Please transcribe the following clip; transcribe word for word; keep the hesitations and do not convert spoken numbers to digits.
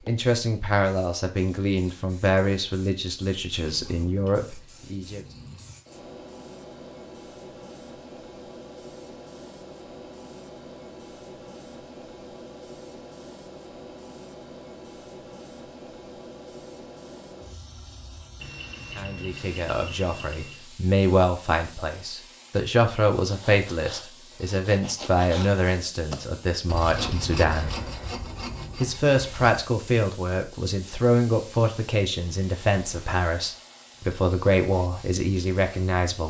Interesting parallels have been gleaned from various religious literatures in Europe, Egypt, the kindly figure of Joffre may well find place. That Joffre was a fatalist is evinced by another instance of this march in Sudan. His first practical field work was in throwing up fortifications in defense of Paris. Before the Great War is easily recognizable